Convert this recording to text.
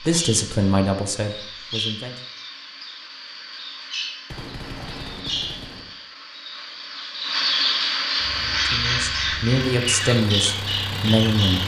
This discipline, my double said, was invented. Nearly abstemious,